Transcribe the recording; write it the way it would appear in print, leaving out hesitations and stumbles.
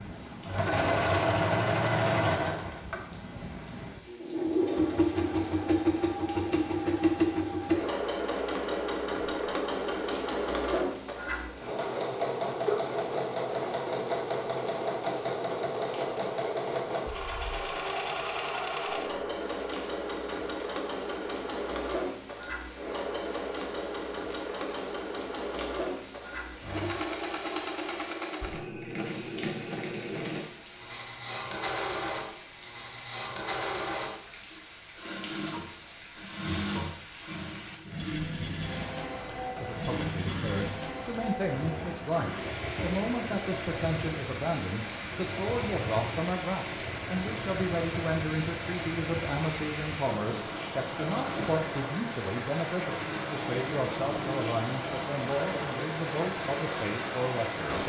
Its life. The moment that this pretension is abandoned, the sword will drop from our grasp, and we shall be ready to enter into treaties of amity and commerce that do not quite be mutually beneficial. The Stager of South Carolina, the symbol, and the vote of the state for electors.